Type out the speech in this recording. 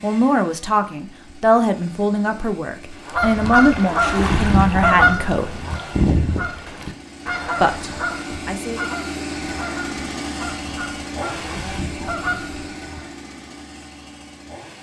While Nora was talking, Belle had been folding up her work, and in a moment more she was putting on her hat and coat. But, I say